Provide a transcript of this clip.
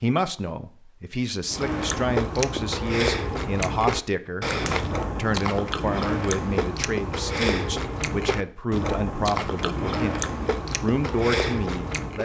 He must know, if he's as slick Australian folks as he is in a hoss dicker, turned an old farmer who had made a trade of steers which had proved unprofitable for him. Room door to me.